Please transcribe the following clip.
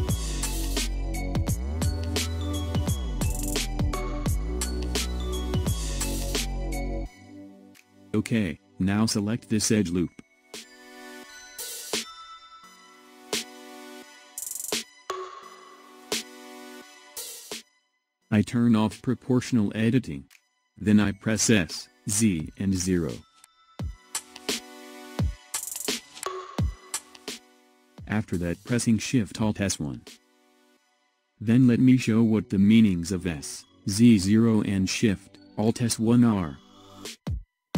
Okay, now select this edge loop. I turn off proportional editing. Then I press S, Z and 0. After that pressing Shift Alt S1. Then let me show what the meanings of S, Z0 and Shift Alt S1 are.